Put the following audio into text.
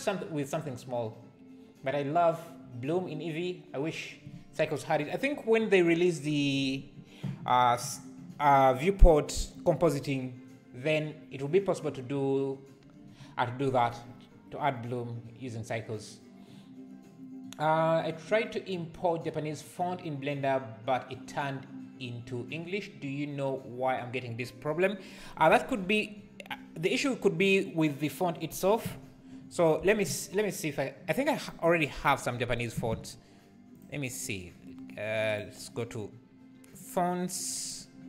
something small. But I love Bloom in Eevee. I wish Cycles had it. I think when they released the viewport compositing, then it will be possible to do that, to add Bloom using Cycles. I tried to import Japanese font in Blender, but it turned into English. Do you know why I'm getting this problem? That could be the issue. Could be with the font itself. So let me see if I think I already have some Japanese fonts. Let me see. Let's go to fonts.